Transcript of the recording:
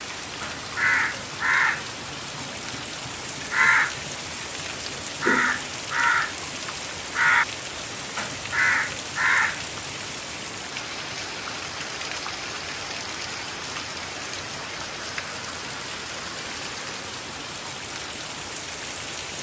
(no speech)